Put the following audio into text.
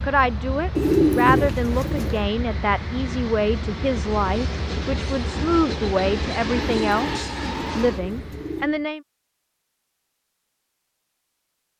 Could I do it, rather than look again at that easy way to his life, which would smooth the way to everything else, living, and the name